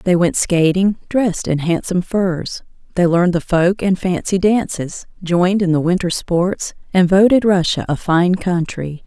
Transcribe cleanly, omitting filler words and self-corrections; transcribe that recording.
They went skating, dressed in handsome furs. They learned the folk and fancy dances, joined in the winter sports, and voted Russia a fine country.